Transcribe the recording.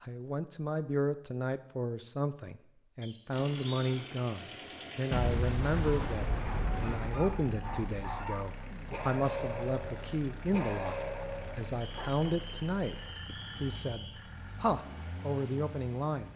I went to my bureau tonight for something and found the money gone. Then I remembered that when I opened it 2 days ago, I must have left the key in the lock, as I found it tonight," he said, "Ha!" over the opening line.